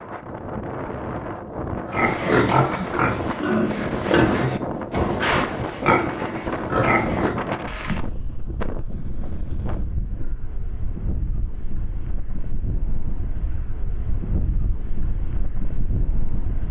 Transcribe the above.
(no speech)